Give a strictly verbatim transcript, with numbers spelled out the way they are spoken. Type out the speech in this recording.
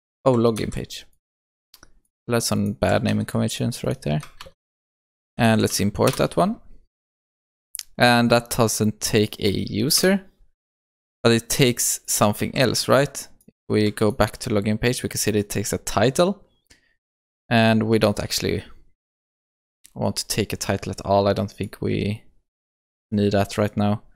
Oh, login page. That's some bad naming conventions right there. And let's import that one. And that doesn't take a user, but it takes something else, right? If we go back to login page, we can see that it takes a title. And we don't actually want to take a title at all. I don't think we need that right now.